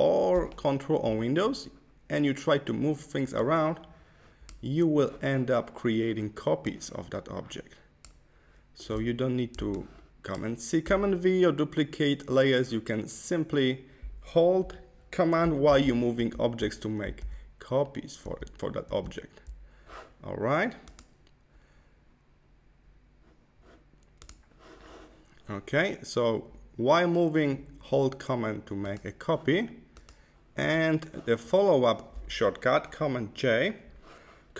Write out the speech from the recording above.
or Control on Windows and you try to move things around, you will end up creating copies of that object. So you don't need to Command C, Command V or duplicate layers. You can simply hold Command while you're moving objects to make copies for that object. All right. Okay, so while moving, hold Command to make a copy, and the follow-up shortcut, Command J.